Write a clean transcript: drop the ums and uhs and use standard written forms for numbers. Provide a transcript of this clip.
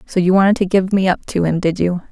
So you wanted to give me up to him, did you?